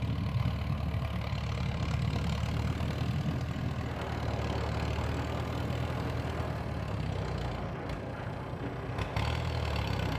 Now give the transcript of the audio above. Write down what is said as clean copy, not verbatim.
(no speech)